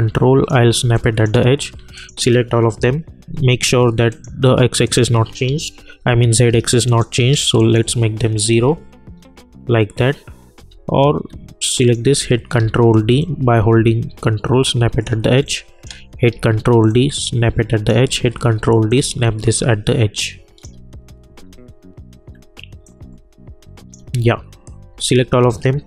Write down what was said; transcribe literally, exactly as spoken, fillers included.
control, I'll snap it at the edge, select all of them, make sure that the x-axis is not changed, I mean z-axis is not changed, so let's make them zero like that, or select this, hit control D by holding control, snap it at the edge, hit control D, snap it at the edge, hit control D, snap this at the edge. Yeah, select all of them,